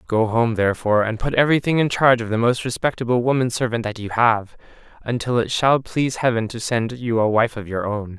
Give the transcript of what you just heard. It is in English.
Go home, therefore, and put everything in charge of the most respectable woman-servant that you have, until it shall please heaven to send you a wife of your own.